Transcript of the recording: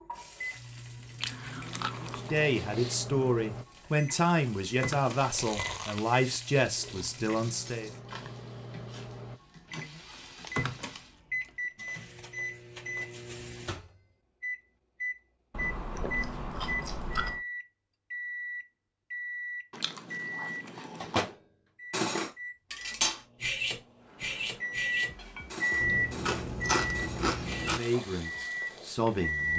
Each day had its story, when time was yet our vassal, and life's jest was still unstale. Vagrant, sobbing